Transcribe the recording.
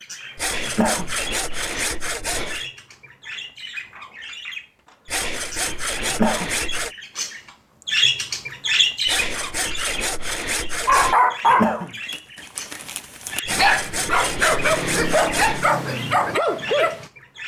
(no speech)